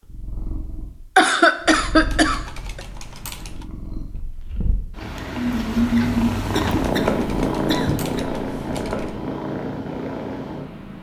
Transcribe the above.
(no speech)